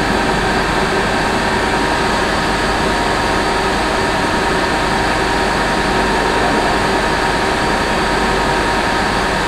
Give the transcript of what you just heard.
(no speech)